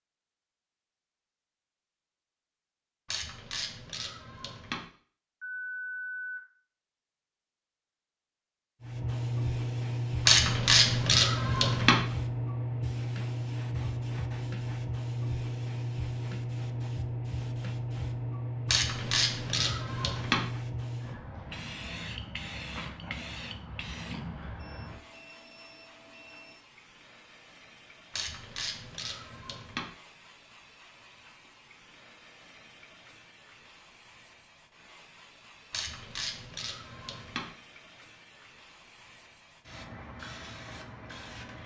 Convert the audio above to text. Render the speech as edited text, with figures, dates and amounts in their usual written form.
(no speech)